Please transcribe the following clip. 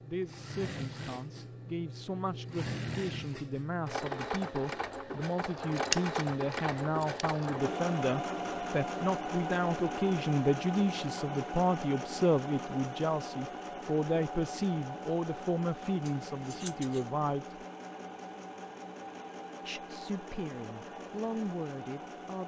This circumstance gave so much gratification to the mass of the people, the multitude thinking they had now found a defender, that not without occasion the judicious of the party observed it with jealousy, for they perceived all the former feelings of the city revived. Superior, long-worded,